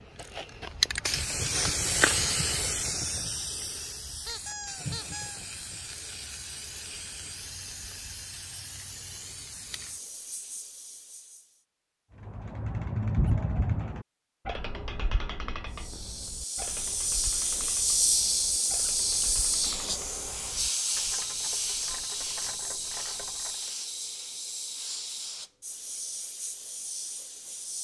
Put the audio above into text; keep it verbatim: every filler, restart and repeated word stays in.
(no speech)